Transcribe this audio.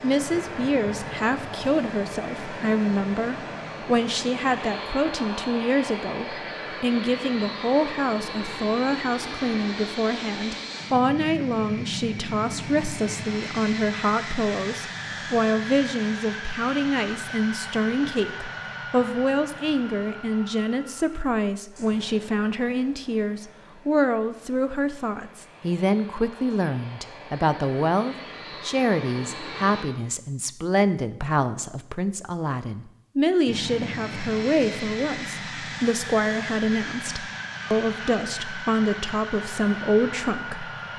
Mrs. Beers half killed herself, I remember, when she had that quilting 2 years ago, in giving the whole house a thorough house cleaning beforehand. All night long she tossed restlessly on her hot pillows, while visions of pounding ice and stirring cake, of Will's anger and Janet's surprise when she found her in tears, whirled through her thoughts. He then quickly learned about the wealth, charities, happiness, and splendid palace of Prince Aladdin. Millie should have her way for once, the squire had announced, full of dust on the top of some old trunk.